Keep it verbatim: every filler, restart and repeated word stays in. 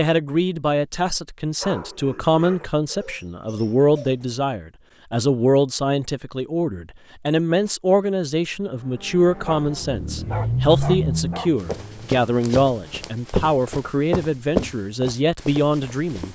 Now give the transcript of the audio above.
They had agreed by a tacit consent to a common conception of the world they desired, as a world scientifically ordered, an immense organization of mature common sense, healthy and secure, gathering knowledge and power for creative adventurers as yet beyond dreaming.